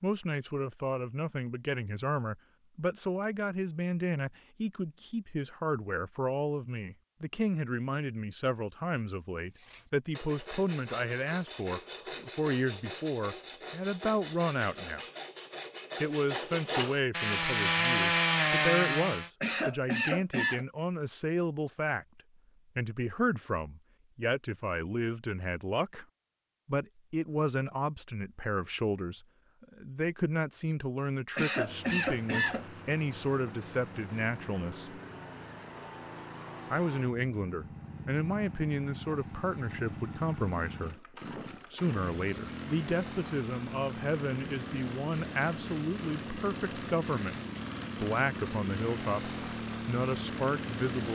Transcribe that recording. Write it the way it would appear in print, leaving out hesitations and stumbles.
Most knights would have thought of nothing but getting his armor, but so I got his bandana, he could keep his hardware for all of me. The king had reminded me several times of late that the postponement I had asked for 4 years before had about run out now. It was fenced away from the public view, but there it was, a gigantic and unassailable fact, and to be heard from, yet if I lived and had luck. But it was an obstinate pair of shoulders. They could not seem to learn the trick of stooping with any sort of deceptive naturalness. I was a New Englander, and in my opinion this sort of partnership would compromise her, sooner or later. The despotism of heaven is the one absolutely perfect government, black upon the hilltops, not a spark visible